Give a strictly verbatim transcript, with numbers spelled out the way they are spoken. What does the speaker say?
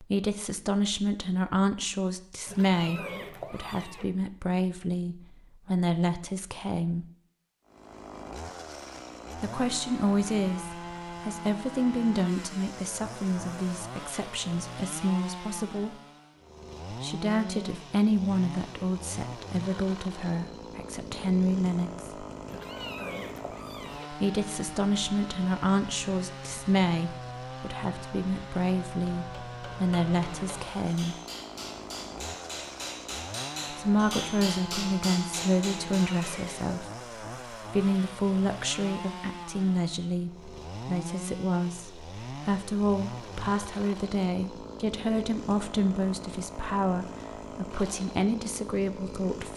Edith's astonishment and her Aunt Shaw's dismay would have to be met bravely when their letters came. The question always is, has everything been done to make the sufferings of these exceptions as small as possible? She doubted if any one of that old set ever thought of her except Henry Lennox. Edith's astonishment and her Aunt Shaw's dismay would have to be met bravely when their letters came. So Margaret rose up and began slowly to undress herself, feeling the full luxury of acting leisurely, late as it was. After all, past her of the day, she had heard him often boast of his power of putting any disagreeable thought